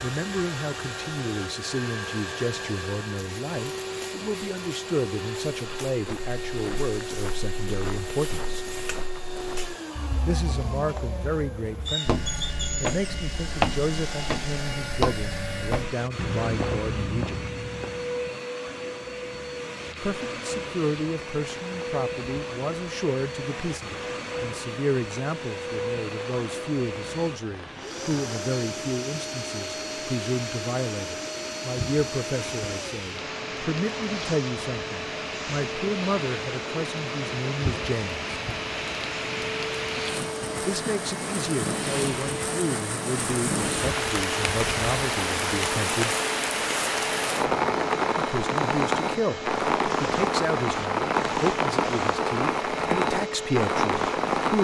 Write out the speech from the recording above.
Remembering how continually Sicilians use gesture in ordinary life, it will be understood that in such a play the actual words are of secondary importance. This is a mark of very great friendliness. It makes me think of Joseph entertaining his brethren when they went down to buy corn in Egypt. Perfect security of person and property was assured to the peaceable, and severe examples were made of those few of the soldiery who, in a very few instances, presumed to violate it. My dear Professor, I say, permit me to tell you something. My poor mother had a cousin whose name was James. This makes it easier to carry one through than it would be if subterfuge or much novelty were to be attempted. The prisoner who is to kill. He takes out his knife, opens it with his teeth, and attacks Pietro,